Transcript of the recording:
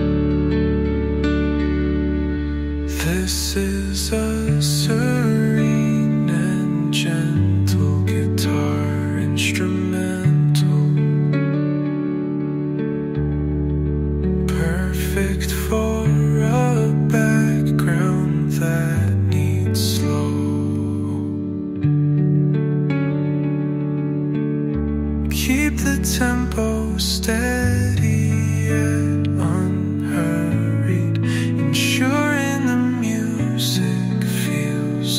This is a serene and gentle guitar instrumental, perfect for a background that needs slow. Keep the tempo steady yet unhurried, ensuring